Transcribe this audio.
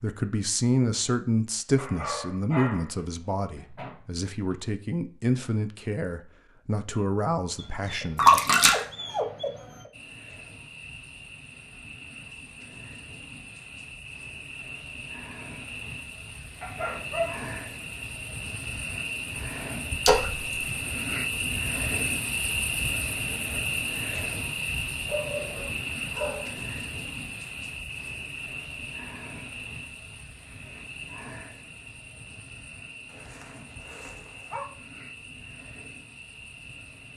There could be seen a certain stiffness in the movements of his body, as if he were taking infinite care not to arouse the passion.